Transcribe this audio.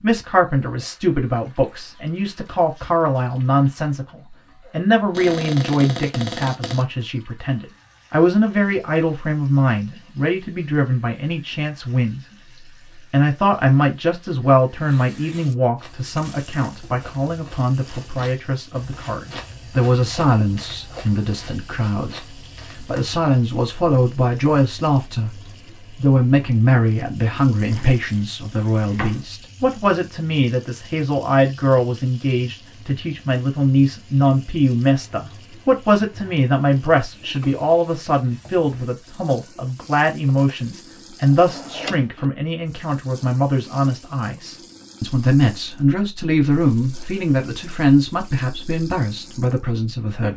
Miss Carpenter was stupid about books and used to call Carlyle nonsensical, and never really enjoyed Dickens half as much as she pretended. I was in a very idle frame of mind, ready to be driven by any chance wind, and I thought I might just as well turn my evening walk to some account by calling upon the proprietress of the cards. There was a silence in the distant crowd, but the silence was followed by joyous laughter. They were making merry at the hungry impatience of the royal beast. What was it to me that this hazel-eyed girl was engaged to teach my little niece non più mesta? What was it to me that my breast should be all of a sudden filled with a tumult of glad emotions, and thus shrink from any encounter with my mother's honest eyes? When they met, and rose to leave the room, feeling that the two friends might perhaps be embarrassed by the presence of a third